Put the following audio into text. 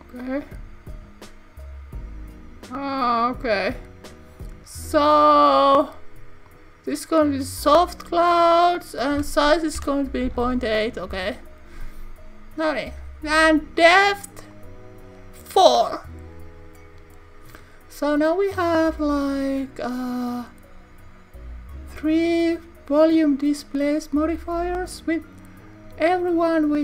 Okay. Oh, okay. So this is going to be soft clouds and size is going to be 0.8. Okay. Lovely. And depth 4. So now we have like 3 volume displace modifiers with everyone with